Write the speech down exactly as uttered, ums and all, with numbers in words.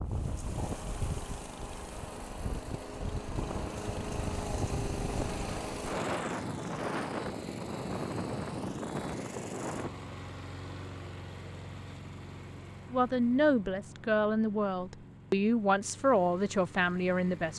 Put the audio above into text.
You are the noblest girl in the world. You once for all that your family are in the best